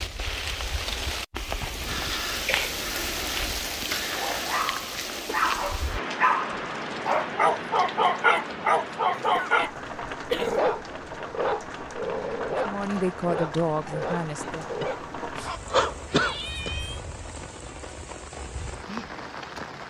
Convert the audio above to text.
This morning they caught the dogs and harnessed them.